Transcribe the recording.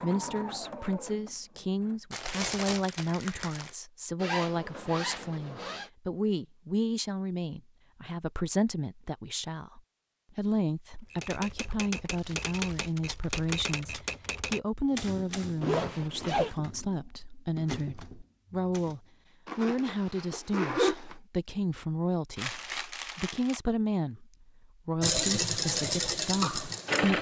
Ministers, princes, kings will pass away like mountain torrents, civil war like a forest flame. But we shall remain. I have a presentiment that we shall." At length, after occupying about an hour in these preparations, he opened the door of the room in which the Vicomte slept, and entered. "Raoul, learn how to distinguish the king from royalty. The king is but a man. Royalty is the gift of God. And